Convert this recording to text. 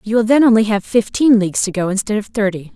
You will then only have 15 leagues to go instead of 30.